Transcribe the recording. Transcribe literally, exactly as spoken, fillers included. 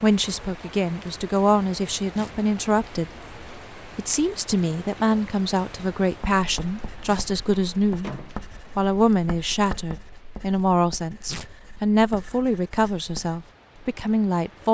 When she spoke again, it was to go on as if she had not been interrupted. "It seems to me that man comes out of a great passion just as good as new, while a woman is shattered, in a moral sense, and never fully recovers herself, becoming light